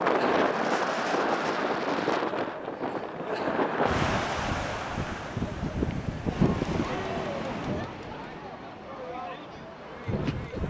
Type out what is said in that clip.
(no speech)